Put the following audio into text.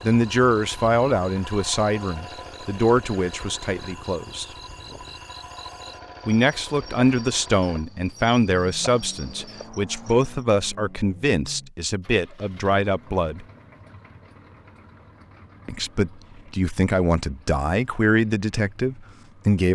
Then the jurors filed out into a side room, the door to which was tightly closed. We next looked under the stone and found there a substance which both of us are convinced is a bit of dried up blood. "But do you think I want to die?" queried the detective, and gave